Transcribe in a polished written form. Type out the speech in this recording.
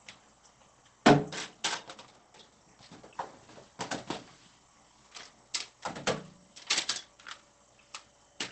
(no speech)